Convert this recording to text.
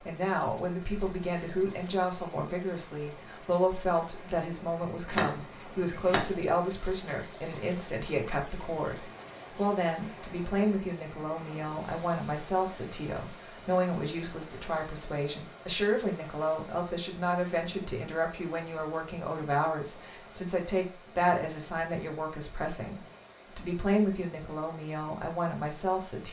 And now, when the people began to hoot and jostle more vigorously, Lolo felt that his moment was come. He was close to the eldest prisoner. In an instant he had cut the cord. "Well, then, to be plain with you, Niccolò mio, I want it myself," said Tito, knowing it was useless to try persuasion. "Assuredly, Niccolò, else I should not have ventured to interrupt you when you are working out of hours, since I take that as a sign that your work is pressing." "To be plain with you, Niccolò mio, I want it myself," said Tito.